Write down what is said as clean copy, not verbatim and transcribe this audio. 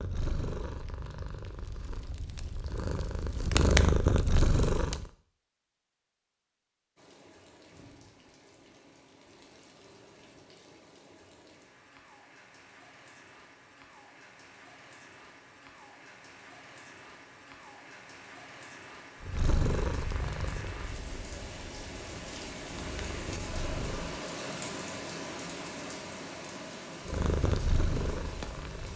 (no speech)